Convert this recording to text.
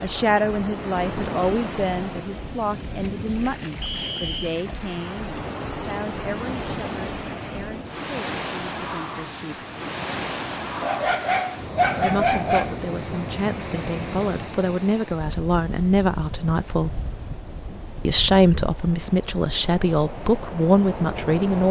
A shadow in his life had always been that his flock ended in mutton, but a day came and found every shepherd an errant killer for his sheep. They must have thought that there was some chance of their being followed, for they would never go out alone, and never after nightfall. He is ashamed to offer Miss Mitchell a shabby old book, worn with much reading and all.